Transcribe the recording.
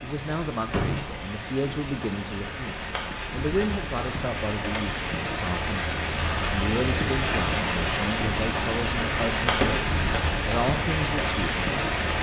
It was now the month of April, and the fields were beginning to look green, when the wind had brought itself out of the east in its soft entry, and the early spring flowers were showing their bright colors in the parsonage garden, and all things were sweet and bright.